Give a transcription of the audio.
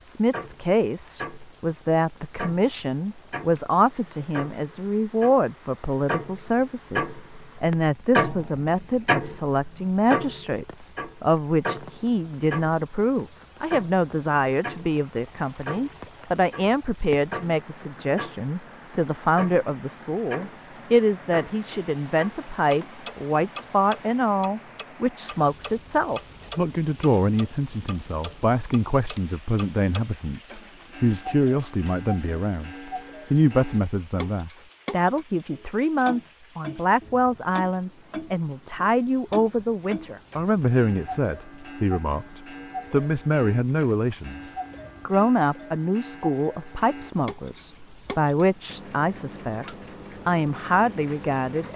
Smith's case was that the commission was offered to him as a reward for political services, and that this was a method of selecting magistrates, of which he did not approve. I have no desire to be of their company, but I am prepared to make a suggestion to the founder of the school. It is that he should invent a pipe, white spot and all, which smokes itself. Not going to draw any attention to himself by asking questions of present-day inhabitants, whose curiosity might then be aroused. He knew better methods than that. That'll give you 3 months on Blackwell's Island and will tide you over the winter. I remember hearing it said, he remarked, that Miss Mary had no relations. Grown up a new school of pipe smokers, by which, I suspect, I am hardly regarded